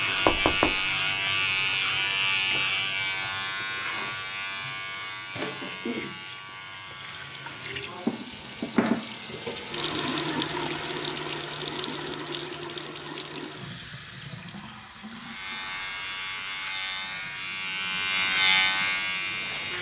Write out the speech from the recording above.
(no speech)